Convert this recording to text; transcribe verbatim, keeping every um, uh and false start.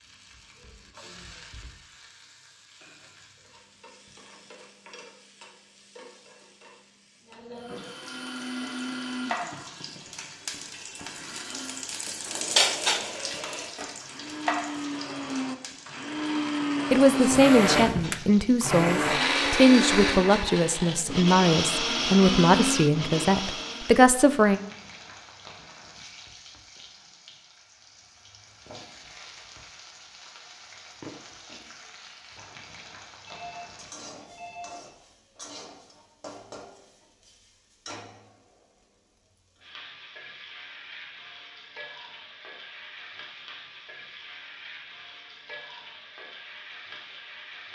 It was the same enchantment in Two Souls, tinged with voluptuousness in Marius and with modesty in Cosette. The gusts of rain